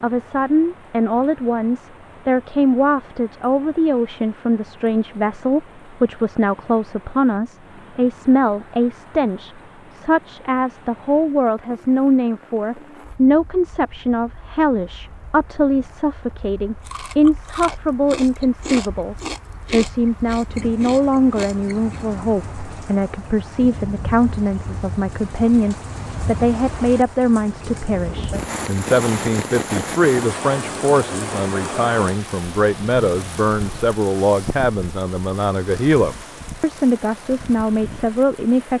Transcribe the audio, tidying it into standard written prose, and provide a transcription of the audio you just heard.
Of a sudden, and all at once, there came wafted over the ocean from the strange vessel, which was now close upon us, a smell, a stench, such as the whole world has no name for, no conception of, hellish, utterly suffocating, insufferable, inconceivable. There seemed now to be no longer any room for hope, and I could perceive in the countenances of my companions that they had made up their minds to perish. In 1753, the French forces, on retiring from Great Meadows, burned several log cabins on the Monongahela. St. Augustus now made several ineffectual